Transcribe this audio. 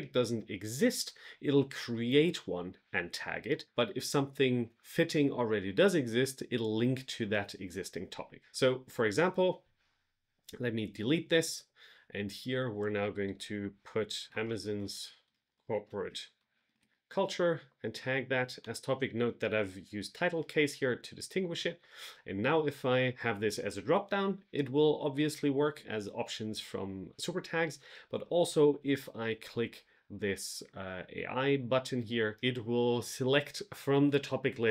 doesn't exist, it'll create one and tag it. But if something fitting already does exist, it'll link to that existing topic. So for example, let me delete this. And here we're now going to put Amazon's corporate culture and tag that as topic. Note that I've used title case here to distinguish it. And now if I have this as a dropdown, it will obviously work as options from super tags. But also if I click this AI button here, it will select from the topic list